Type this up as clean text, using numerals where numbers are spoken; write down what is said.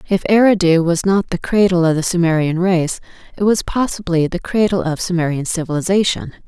If Eridu was not the cradle of the Sumerian race, it was possibly the cradle of Sumerian civilization.